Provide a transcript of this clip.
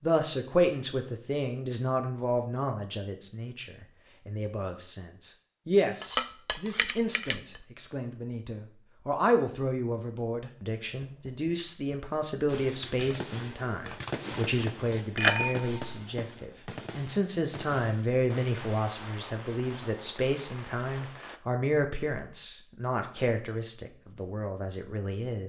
Thus, acquaintance with a thing does not involve knowledge of its nature in the above sense. Yes, this instant, exclaimed Benito, or I will throw you overboard. Prediction deduce the impossibility of space and time, which is declared to be merely subjective. And since his time, very many philosophers have believed that space and time are mere appearance, not characteristic of the world as it really is.